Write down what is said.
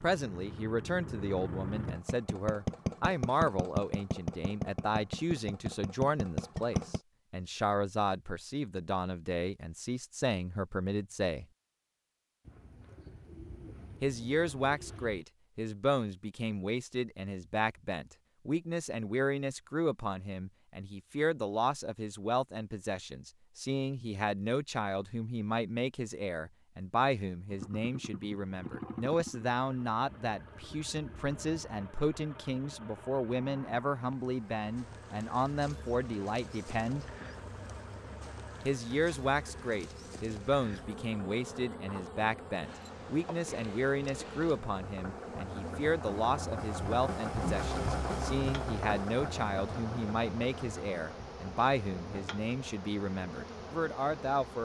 Presently he returned to the old woman and said to her, "I marvel, O ancient dame, at thy choosing to sojourn in this place." And Shahrazad perceived the dawn of day and ceased saying her permitted say. His years waxed great, his bones became wasted, and his back bent. Weakness and weariness grew upon him, and he feared the loss of his wealth and possessions, seeing he had no child whom he might make his heir, and by whom his name should be remembered. Knowest thou not that puissant princes and potent kings before women ever humbly bend, and on them for delight depend? His years waxed great, his bones became wasted, and his back bent. Weakness and weariness grew upon him, and he feared the loss of his wealth and possessions, seeing he had no child whom he might make his heir, and by whom his name should be remembered. Art thou for